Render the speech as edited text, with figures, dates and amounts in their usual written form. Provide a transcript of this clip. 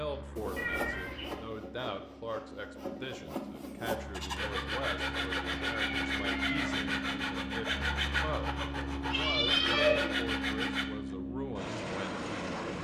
Failed Fort Massey was no doubt Clark's expedition to capture the Northwest where the Americans might easily be the foe. Was a ruin when